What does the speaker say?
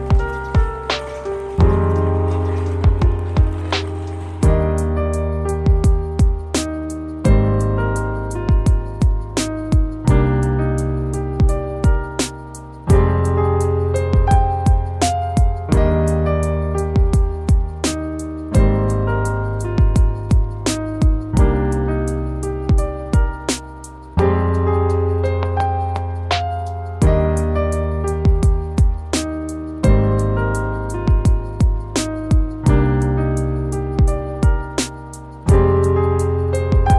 (no speech)